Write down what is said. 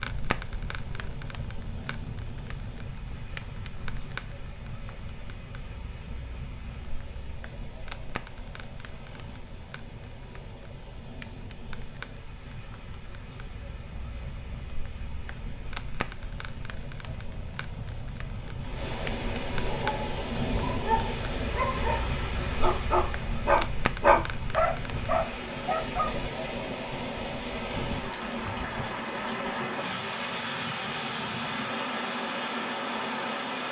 (no speech)